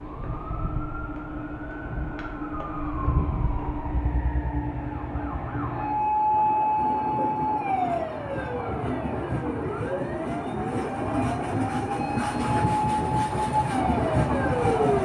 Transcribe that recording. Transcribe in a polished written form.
(no speech)